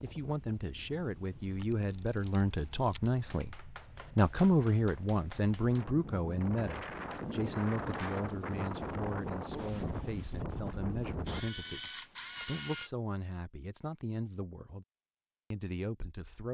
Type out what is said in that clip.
If you want them to share it with you, you had better learn to talk nicely. Now come over here at once, and bring Bruco and Meta." Jason looked at the older man's florid and swollen face and felt a measure of sympathy. "Don't look so unhappy. It's not the end of the world. Into the open to throw